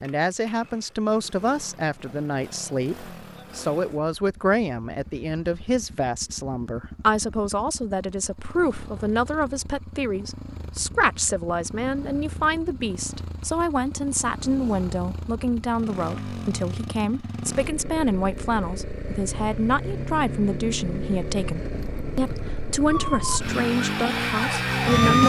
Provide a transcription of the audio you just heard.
And as it happens to most of us after the night's sleep, so it was with Graham at the end of his vast slumber. I suppose also that it is a proof of another of his pet theories. Scratch civilized man, and you find the beast. So I went and sat in the window, looking down the road, until he came, spick and span in white flannels, with his head not yet dried from the douching he had taken. Yet, to enter a strange dark house, I remember